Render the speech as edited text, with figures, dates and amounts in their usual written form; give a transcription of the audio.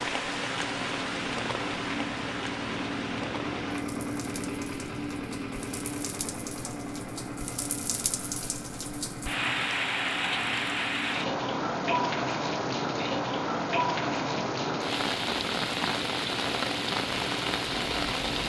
(no speech)